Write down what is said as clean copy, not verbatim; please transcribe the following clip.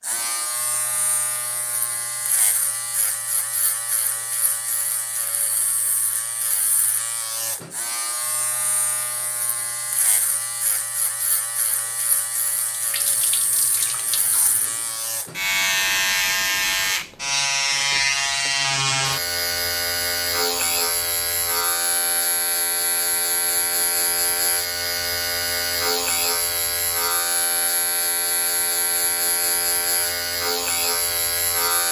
(no speech)